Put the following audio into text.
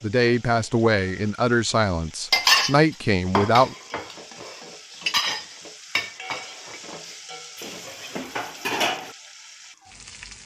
The day passed away in utter silence. Night came without